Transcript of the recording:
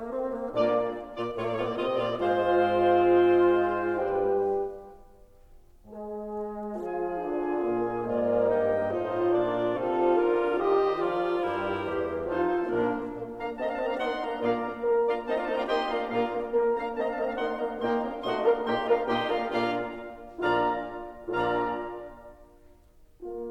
(no speech)